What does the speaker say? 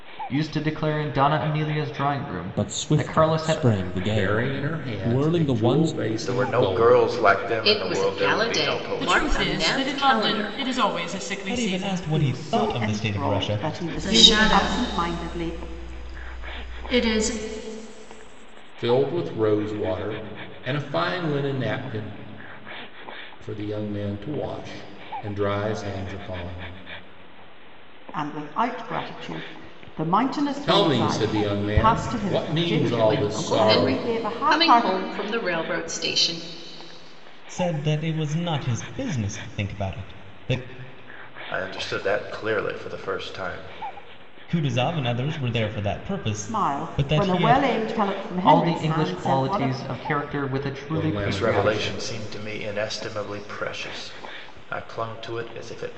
used to declare in Donna Amelia's drawing room but that Carlos had sprang the game, whirling the ones. There were no girls like them in the world. The truth is that in London, it is always a sickly season. Even asked what he thought of the state of Russia. The shadow. It is filled with rose water and a fine linen napkin for the young man to wash and dry his hands upon. And without gratitude, the mountainous "Tell me," said the young man, "what means all this sorrow?" Henry, coming home from the railroad station, said that it was not his business to think about it. I understood that clearly for the first time. Kutuzov and others were there for that purpose, but that all the English qualities of character with a truly This revelation seemed to me inestimably precious. I clung to it as if it